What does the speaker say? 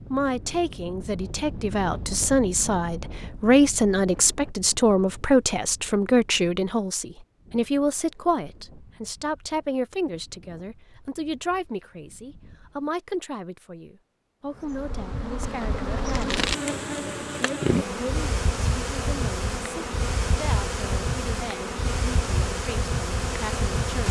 My taking the detective out to Sunnyside raised an unexpected storm of protest from Gertrude and Halsey. And if you will sit quiet and stop tapping your fingers together until you drive me crazy, I might contrive it for you. Oh, no doubt, in his character of